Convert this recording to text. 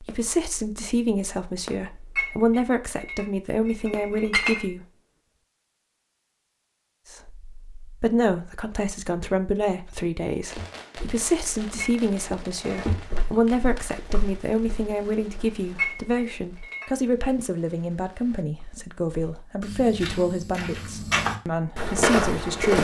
You persist in deceiving yourself, monsieur, and will never accept of me the only thing I am willing to give you. But no, the Comtesse has gone to Rambouillet for 3 days. You persist in deceiving yourself, monsieur, and will never accept of me the only thing I am willing to give you, devotion. Because he repents of living in bad company, said Gauville, and prefers you to all his bandits. Man, his Caesar, it is true,